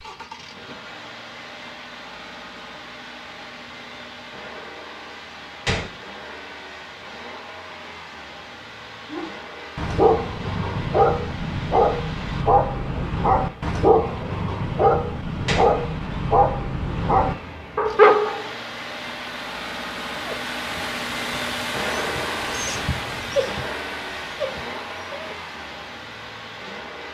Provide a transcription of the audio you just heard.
(no speech)